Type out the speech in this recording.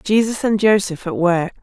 Jesus and Joseph at work.